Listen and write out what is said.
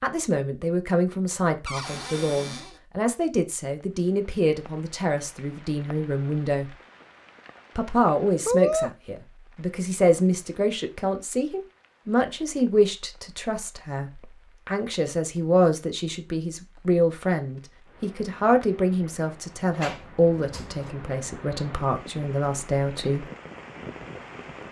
At this moment they were coming from a side path onto the lawn, and as they did so, the Dean appeared upon the terrace through the deanery room window. Papa always smokes out here, because he says Mr. Groshut can't see him. Much as he wished to trust her, anxious as he was that she should be his real friend, he could hardly bring himself to tell her all that had taken place at Retton Park during the last day or two.